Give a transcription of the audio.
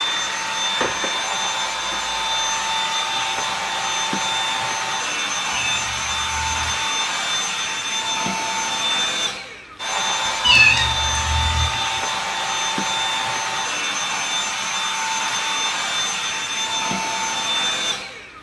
(no speech)